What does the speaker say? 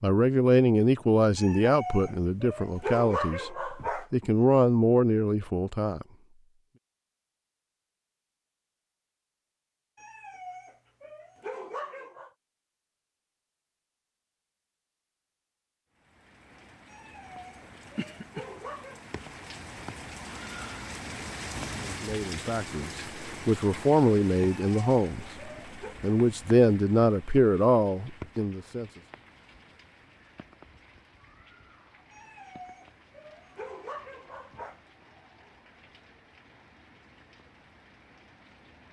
By regulating and equalizing the output in the different localities, it can run more nearly full time. Made in factories, which were formerly made in the homes, and which then did not appear at all in the census.